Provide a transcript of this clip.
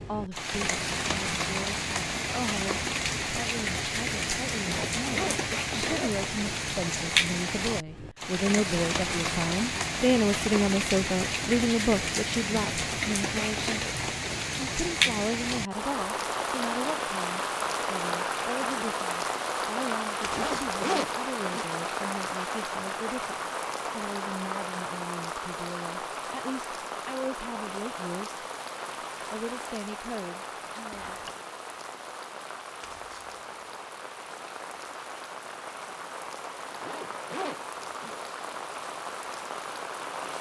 all the students oh, should be open Spencer to meet the boy. Were there no boys at your time? Diana was sitting on the sofa, reading a book that she'd wrapped in a collection. She was putting flowers in her head of all, no matter what kind. There was a difference. All along, the people behind other little girls from her classes were different. And I was imagining that my names people were. At least, I always have of late years. A little Stanley Code.